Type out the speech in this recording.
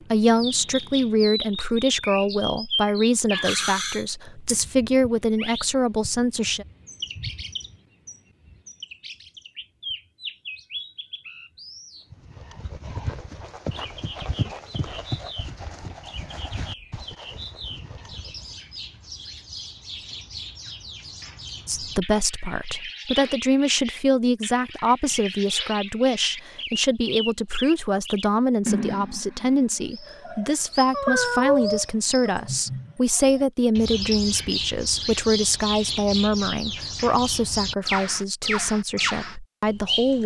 A young, strictly reared and prudish girl will, by reason of those factors, disfigure with an inexorable censorship. The best part, but that the dreamer should feel the exact opposite of the ascribed wish, and should be able to prove to us the dominance of the opposite tendency. This fact must finally disconcert us. We say that the omitted dream speeches, which were disguised by a murmuring, were also sacrifices to a censorship. The whole